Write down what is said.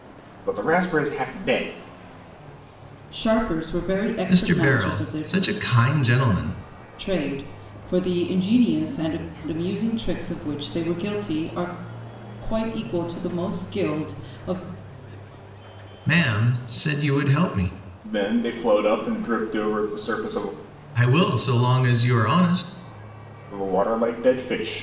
but the raspberries have to dead. Sharpers were very expert masters of their such a kind gentleman. Trade, for the ingenious and amusing tricks of which they were guilty are quite equal to the most skilled of... Ma'am said you would help me. Then they float up and drift over the surface of... I will, so long as you are honest. Of a water like dead fish.